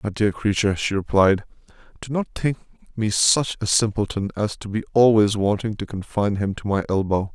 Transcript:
"My dear creature," she replied, "do not think me such a simpleton as to be always wanting to confine him to my elbow.